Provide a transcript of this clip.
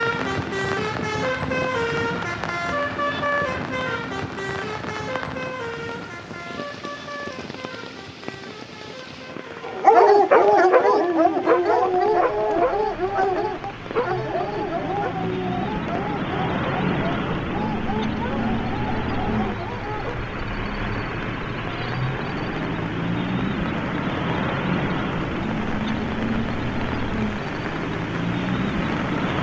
(no speech)